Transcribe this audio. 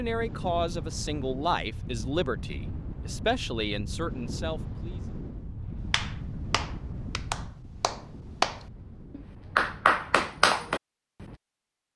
The primary cause of a single life is liberty, especially in certain self-pleasing.